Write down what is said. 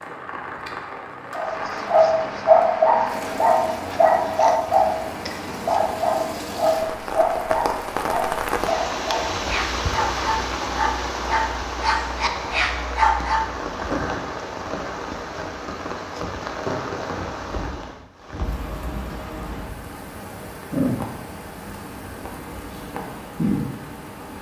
(no speech)